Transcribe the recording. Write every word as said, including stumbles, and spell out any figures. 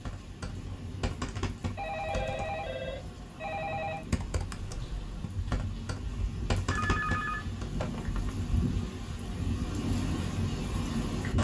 (no speech)